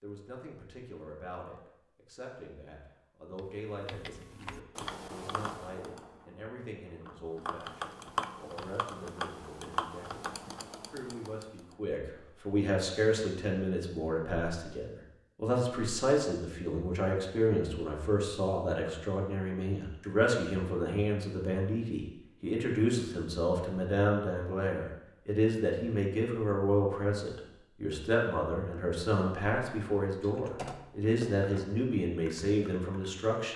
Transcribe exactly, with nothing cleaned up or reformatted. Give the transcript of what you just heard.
There was nothing particular about it, excepting that, although daylight had disappeared, it was not lighted, and everything in it was old-fashioned, while the rest of the room had been decorated. Here we must be quick, for we have scarcely ten minutes more to pass together. Well, that is precisely the feeling which I experienced when I first saw that extraordinary man. To rescue him from the hands of the banditti, he introduces himself to Madame Danglars. It is that he may give her a royal present. Your stepmother and her son pass before his door. It is that his Nubian may save them from destruction.